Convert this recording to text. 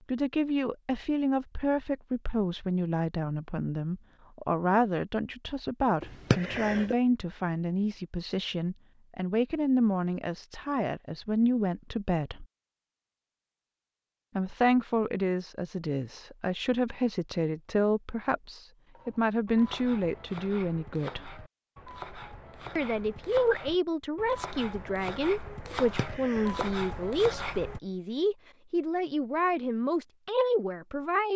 Do they give you a feeling of perfect repose when you lie down upon them? Or rather, don't you toss about and try in vain to find an easy position, and waken in the morning as tired as when you went to bed? I'm thankful it is as it is. I should have hesitated till, perhaps, it might have been too late to do any good. That if you were able to rescue the dragon, which wouldn't be the least bit easy, he'd let you ride him most anywhere, provided